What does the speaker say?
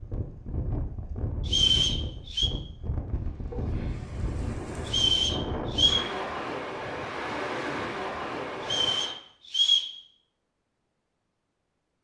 (no speech)